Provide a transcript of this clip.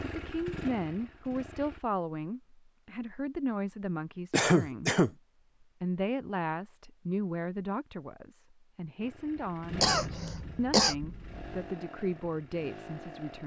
But the king's men, who were still following, had heard the noise of the monkeys purring, and they at last knew where the doctor was, and hastened on, nothing that the decree bore date since his return.